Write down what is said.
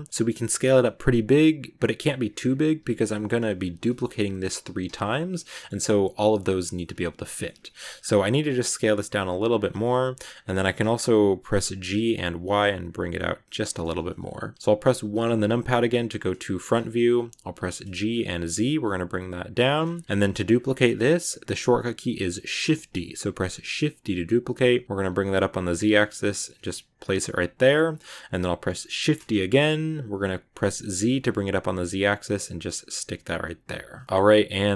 So we can scale it up pretty big, but it can't be too big because I'm going to be duplicating this 3 times. And so all of those need to be able to fit. So I need to just scale this down a little bit more. And then I can also press G and Y and bring it out just a little bit more. So I'll press 1 on the numpad again to go to front view. I'll press G and Z. We're going to bring that down. And then to duplicate this, the shortcut key is Shift D. So press Shift D to duplicate. We're going to bring that up on the Z axis. Just place it right there. And then I'll press Shift D again. We're going to press Z to bring it up on the Z axis and just stick that right there. All right. And